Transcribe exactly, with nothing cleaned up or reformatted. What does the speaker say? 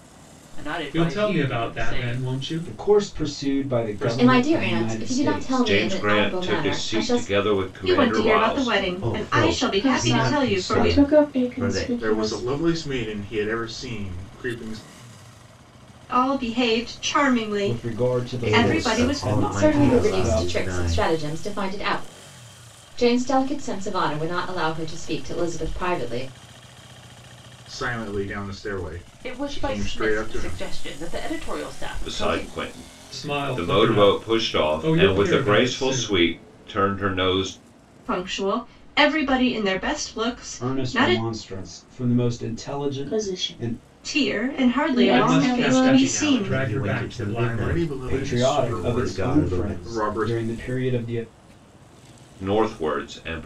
You'll tell me about that then, won't you? The course pursued by the government. And my dear aunt, if you do not tell me in an honorable manner, I shall... together with you want to hear about the wedding, oh, and oh, I shall be happy to tell you for we took up a conspicuous... There was the loveliest maiden he had ever seen, creeping... All behaved charmingly. With regard to the everybody was certainly reduced to tricks and stratagems to find it out. Jane's delicate sense of honor would not allow her to speak to Elizabeth privately. Silently down the stairway. It was by Smith's suggestion that the editorial staff beside Quentin. Smiled. The motorboat pushed off, oh, and with a graceful sweep, turned her nose. Punctual. Everybody in their best looks. Earnest remonstrance from the most intelligent position. And tear, and hardly a long face to be seen. Drag her back to the library. Patriotic of its own friends during the period of the northwards and